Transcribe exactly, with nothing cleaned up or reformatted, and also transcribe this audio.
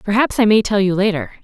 Perhaps I may tell you later.